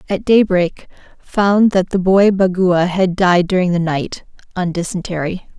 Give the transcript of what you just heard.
at daybreak, found that the boy Bagua had died during the night on dysentery.